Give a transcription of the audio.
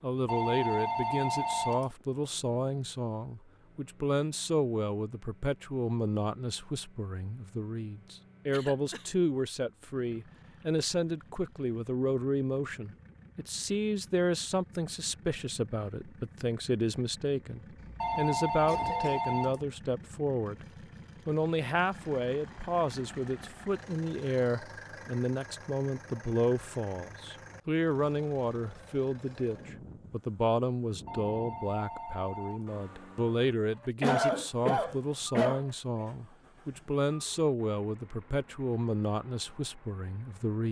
A little later it begins its soft little sawing song, which blends so well with the perpetual monotonous whispering of the reeds. Air bubbles, too, were set free and ascended quickly with a rotary motion. It sees there is something suspicious about it, but thinks it is mistaken, and is about to take another step forward. When only halfway, it pauses with its foot in the air, and the next moment the blow falls. Clear running water filled the ditch, but the bottom was dull, black, powdery mud. A little later it begins its soft little sawing song, which blends so well with the perpetual monotonous whispering of the reeds.